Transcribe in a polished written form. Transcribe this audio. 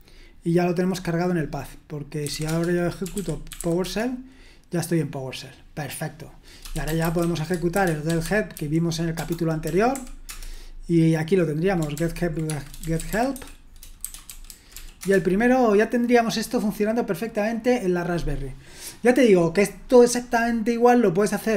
y ya lo tenemos cargado en el path, porque si ahora yo ejecuto PowerShell, ya estoy en PowerShell. Perfecto. Y ahora ya podemos ejecutar el getHelp que vimos en el capítulo anterior, y aquí lo tendríamos, getHelp. Y el primero ya tendríamos esto funcionando perfectamente en la Raspberry. Ya te digo que esto exactamente igual lo puedes hacer